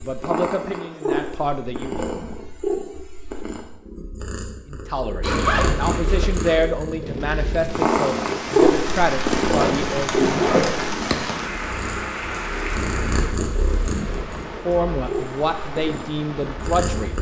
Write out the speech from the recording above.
But public opinion in that part of the union, intolerant. And opposition dared only to manifest itself democratic party or form what they deemed a drudgery.